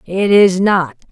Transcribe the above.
It is not.